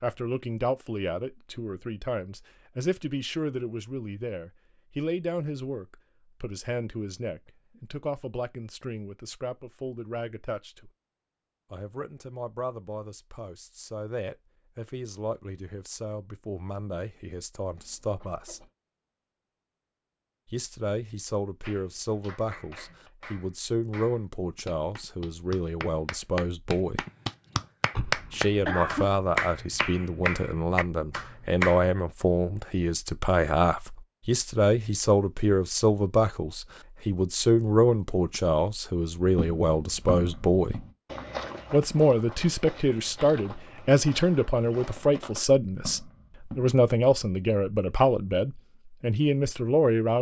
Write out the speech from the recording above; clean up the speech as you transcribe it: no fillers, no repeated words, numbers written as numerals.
After looking doubtfully at it 2 or 3 times, as if to be sure that it was really there, he laid down his work, put his hand to his neck, and took off a blackened string with a scrap of folded rag attached to it. "I have written to my brother by this post, so that, if he is likely to have sailed before Monday, he has time to stop us. Yesterday he sold a pair of silver buckles. He would soon ruin poor Charles, who is really a well-disposed boy. She and my father are to spend the winter in London, and I am informed he is to pay half. Yesterday he sold a pair of silver buckles. He would soon ruin poor Charles, who is really a well-disposed boy." Once more the 2 spectators started, as he turned upon her with a frightful suddenness. There was nothing else in the garret but a pallet bed, and he and Mr. Lorry roused